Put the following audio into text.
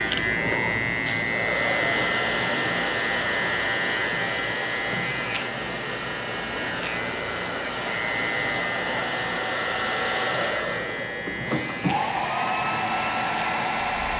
(no speech)